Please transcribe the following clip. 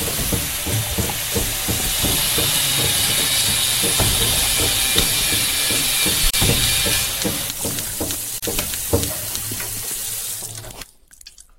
(no speech)